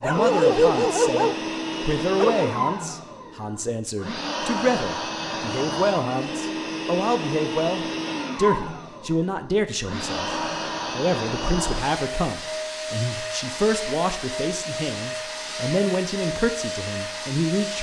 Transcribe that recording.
The mother of Hans said, "Whither away, Hans?" Hans answered, "To Gretel." "Behave well, Hans." "Oh, I'll behave well." Dirty, she will not dare to show herself. However, the prince would have her come, and she first washed her face and hands, and then went in and curtsied to him, and he reached